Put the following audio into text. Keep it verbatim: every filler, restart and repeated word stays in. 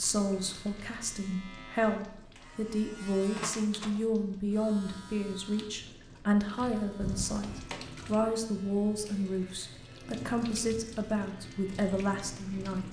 Souls forecasting hell, the deep void seems to yawn beyond fear's reach, and higher than sight rise the walls and roofs that compass it about with everlasting night.